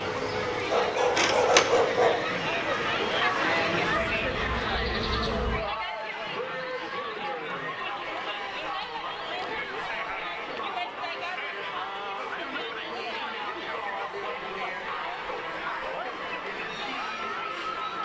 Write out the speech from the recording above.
(no speech)